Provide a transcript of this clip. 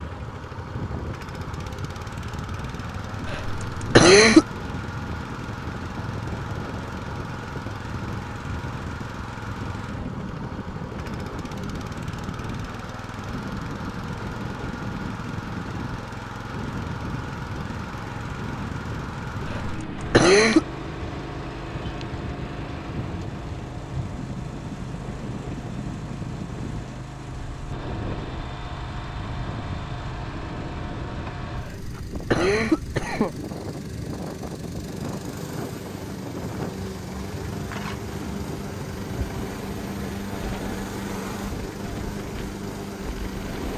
(no speech)